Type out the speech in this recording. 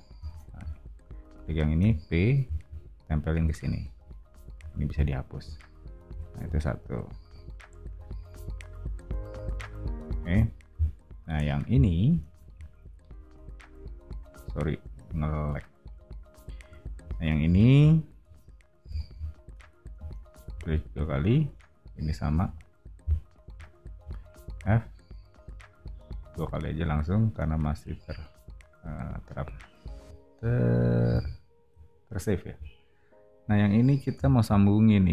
pegang ini P, tempelin ke sini, ini bisa dihapus. Nah, itu satu. Oke, nah yang ini nge-lag. Nah, yang ini klik 2 kali, ini sama F 2 kali aja langsung karena masih tersave ya. Nah yang ini kita mau sambungin nih.